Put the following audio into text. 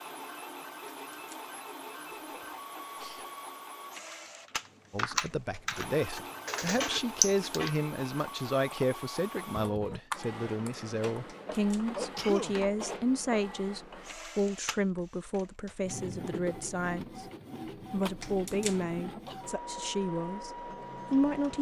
At the back of the desk. Perhaps she cares for him as much as I care for Cedric, my lord, said little Mrs. Errol. Kings, courtiers and sages all tremble before the professors of the dread science. But a poor beggar maid, such as she was, he might not